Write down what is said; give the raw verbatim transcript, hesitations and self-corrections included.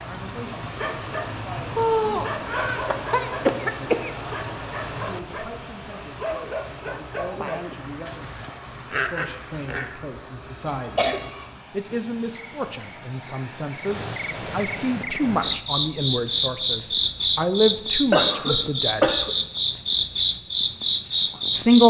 in society. It is a misfortune in some senses. I feed too much on the inward sources. I live too much with the dead. Single